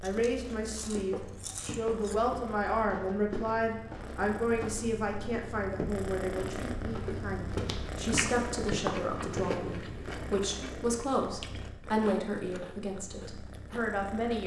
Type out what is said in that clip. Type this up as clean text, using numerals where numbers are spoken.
I raised my sleeve, showed the welt on my arm, and replied, I'm going to see if I can't find a home where they will treat me kindly. She stepped to the shutter of the drawing room, which was closed, and laid her ear against it. Heard of many